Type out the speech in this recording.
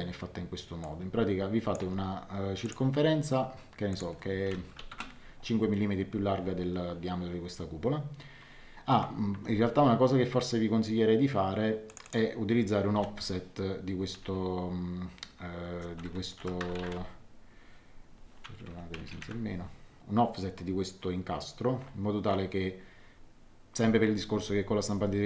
È fatta in questo modo. In pratica vi fate una circonferenza, che ne so, che è 5 mm più larga del diametro di questa cupola. In realtà una cosa che forse vi consiglierei di fare è utilizzare un offset di questo un offset di questo incastro, in modo tale che, sempre per il discorso che con la stampante